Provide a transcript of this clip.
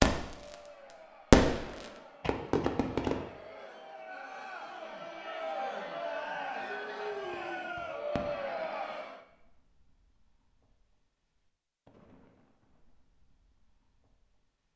(no speech)